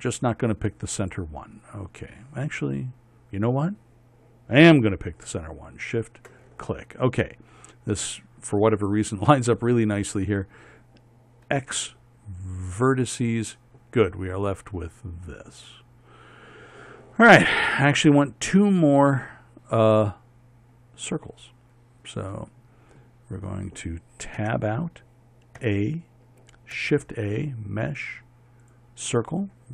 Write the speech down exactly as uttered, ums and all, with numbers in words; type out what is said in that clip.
just not going to pick the center one. Okay, actually, you know what? I am going to pick the center one. Shift, click. Okay, this, for whatever reason, lines up really nicely here. X vertices. Good, we are left with this. All right, I actually want two more uh, circles. So we're going to tab out, A, Shift A, Mesh, Circle.